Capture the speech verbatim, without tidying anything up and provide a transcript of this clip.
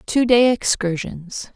Two-day excursions.